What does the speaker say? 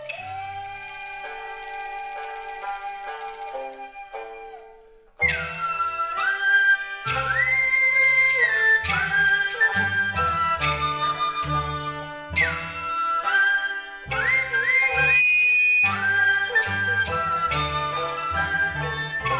(no speech)